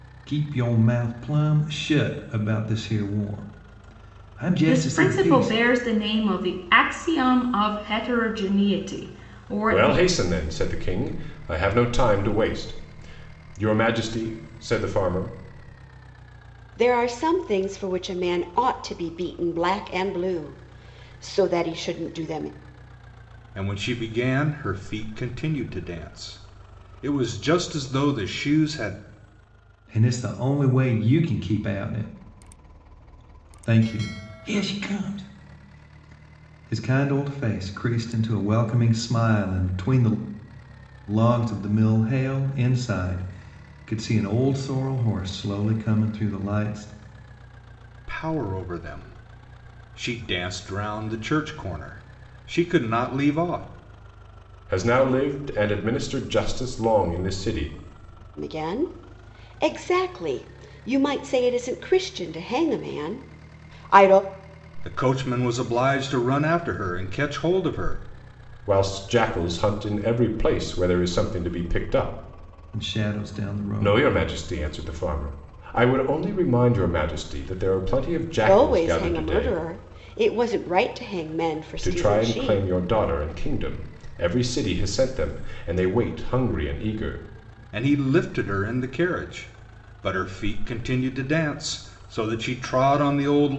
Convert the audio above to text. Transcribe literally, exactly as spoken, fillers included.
Keep your mouth plumb shut about this here war. I'm just this principle bears the name of the axiom of heterogeneity. Or well, hasten then, said the king. I have no time to waste. Your Majesty, said the farmer. There are some things for which a man ought to be beaten black and blue, so that he shouldn't do them. And when she began, her feet continued to dance. It was just as though the shoes had... And it's the only way you can keep out it. Thank you. Here she comes. His kind old face creased into a welcoming smile, and between the logs of the mill hail inside, could see an old sorrel horse slowly coming through the lights. Power over them. She danced round the church corner. She could not leave off. Has now lived and administered justice long in this city. Again? Exactly. You might say it isn't Christian to hang a man. I don't... The coachman was obliged to run after her and catch hold of her, whilst jackals hunt in every place where there is something to be picked up. And shadows down the road. No, Your Majesty, answered the farmer. I would only remind Your Majesty that there are plenty of jackals always gathered hang a today. Murderer. It wasn't right to hang men for stealing sheep. To try and sheep. claim your daughter and kingdom. Every city has sent them, and they wait hungry and eager. And he lifted her in the carriage, but her feet continued to dance, so that she trod on the old